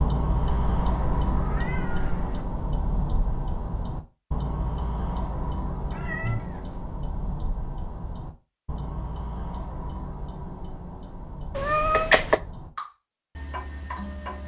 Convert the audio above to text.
(no speech)